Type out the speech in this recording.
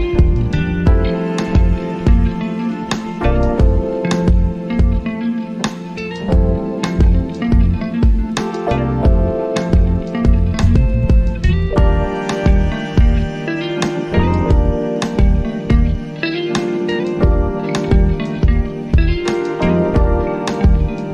(no speech)